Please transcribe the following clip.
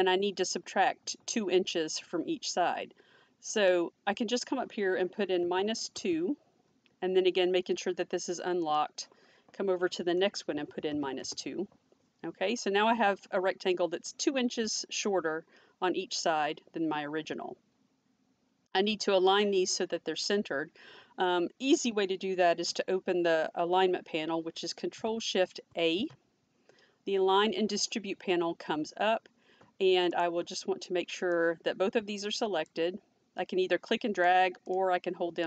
and I need to subtract 2 inches from each side. So I can just come up here and put in -2, and then again making sure that this is unlocked, come over to the next one and put in -2. Okay, so now I have a rectangle that's 2 inches shorter on each side than my original. I need to align these so that they're centered. Easy way to do that is to open the alignment panel, which is Control-Shift-A. The Align and Distribute panel comes up, and I will just want to make sure that both of these are selected. I can either click and drag, or I can hold down